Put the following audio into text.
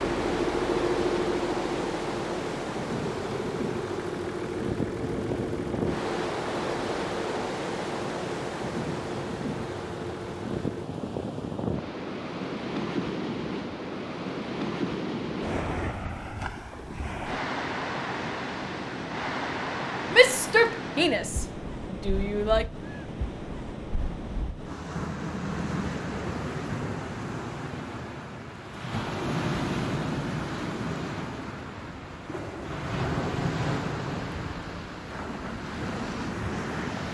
Mr. Penis, do you like...